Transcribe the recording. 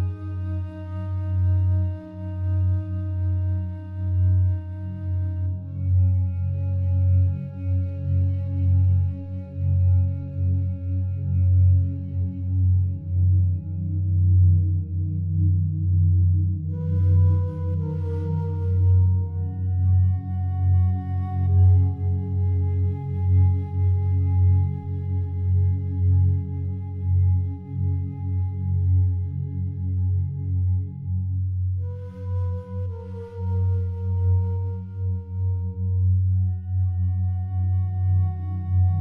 (no speech)